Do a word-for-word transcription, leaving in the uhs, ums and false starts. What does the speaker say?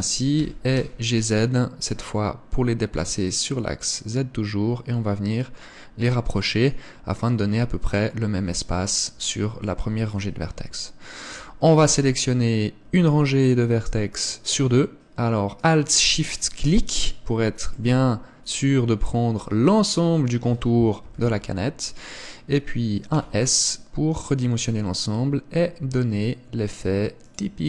ainsi, et G Z cette fois pour les déplacer sur l'axe Z toujours, et on va venir les rapprocher afin de donner à peu près le même espace sur la première rangée de vertex. On va sélectionner une rangée de vertex sur deux. Alors Alt Shift clic pour être bien sûr de prendre l'ensemble du contour de la canette, et puis un S pour redimensionner l'ensemble et donner l'effet typique